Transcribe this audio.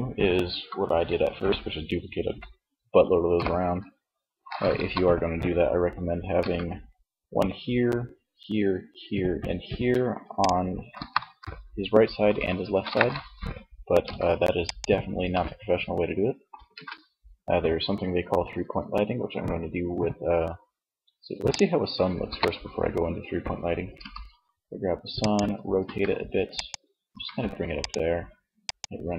is what I did at first, which is duplicate a buttload of those around. If you are going to do that, I recommend having one here, here, here, and here on his right side and his left side, but that is definitely not the professional way to do it. There's something they call 3-point lighting, which I'm going to do with, let's see how a sun looks first before I go into 3-point lighting. So grab the sun, rotate it a bit, just kind of bring it up there, hit render.